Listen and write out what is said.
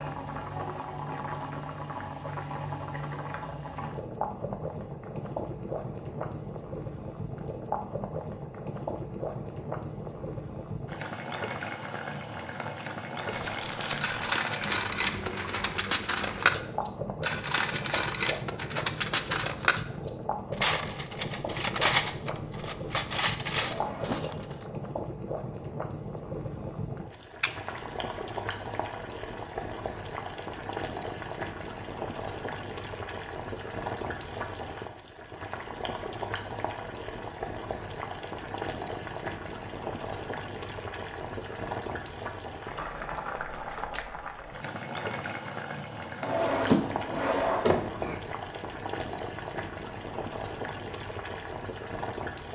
(no speech)